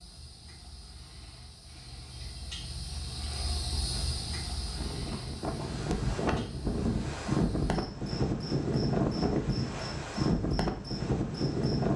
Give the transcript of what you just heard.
(no speech)